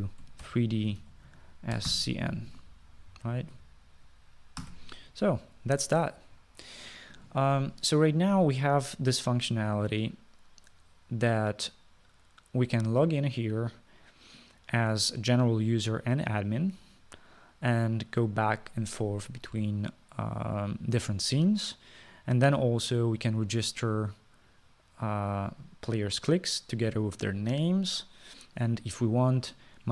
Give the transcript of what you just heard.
3D SCN, right? So that's that. So right now we have this functionality that we can log in here as general user and admin and go back and forth between different scenes. And then also we can register players' clicks together with their names. And if we want